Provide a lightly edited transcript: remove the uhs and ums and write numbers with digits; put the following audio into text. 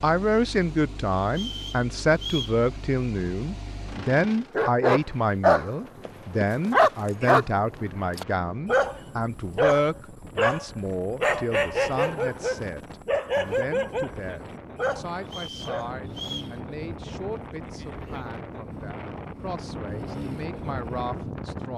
I rose in good time and set to work till noon. Then I ate my meal. Then I went out with my gun and to work once more till the sun had set, and then to bed, side by side, and made short bits of plank from them crossways to make my raft strong.